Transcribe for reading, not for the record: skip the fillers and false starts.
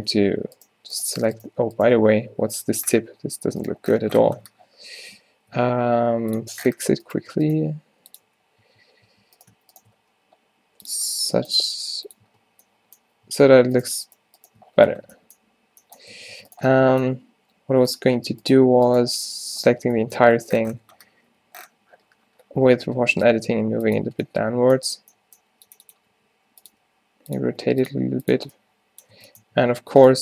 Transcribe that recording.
to just select, oh, by the way, what's this tip? This doesn't look good at all. Fix it quickly. So that it looks better. What I was going to do was selecting the entire thing with proportional editing and moving it a bit downwards. And rotate it a little bit. And of course,